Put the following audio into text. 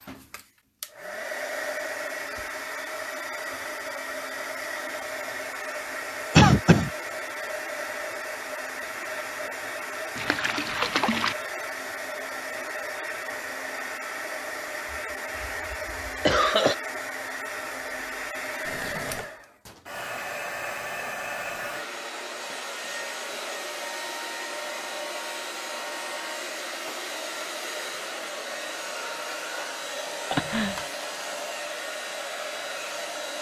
(no speech)